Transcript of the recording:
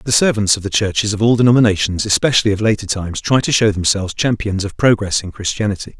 The servants of the churches of all denominations, especially of later times, try to show themselves champions of progress in Christianity.